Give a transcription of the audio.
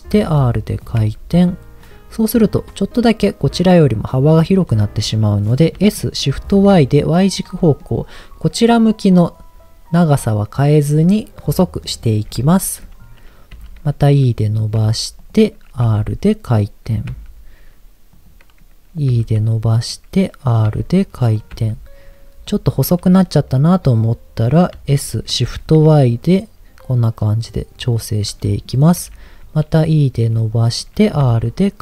で R で回転。そうするとちょっとだけこちらよりも幅が広くなってしまうので S、シフト Y で Y 軸方向、こちら向きの長さは変えずに細くしていきます。また E で伸ばして R で回転。E で伸ばして R で回転。ちょっと細くなっちゃったなと思ったら S、シフト Y でこんな感じで調整していきます。また E で伸ばして R で